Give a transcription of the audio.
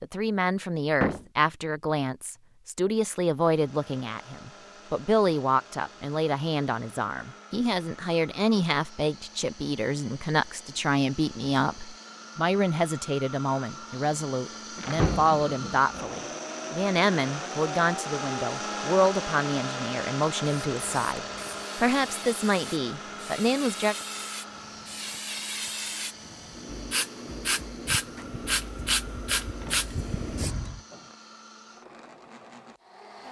The three men from the earth, after a glance, studiously avoided looking at him. But Billy walked up and laid a hand on his arm. He hasn't hired any half-baked chip eaters and Canucks to try and beat me up. Myron hesitated a moment, irresolute, and then followed him thoughtfully. Van Emmen, who had gone to the window, whirled upon the engineer and motioned him to his side. Perhaps this might be, but Nan was just...